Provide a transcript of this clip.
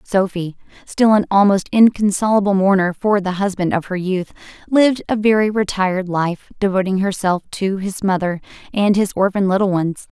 Sophie, still an almost inconsolable mourner for the husband of her youth, lived a very retired life, devoting herself to his mother and his orphan little ones.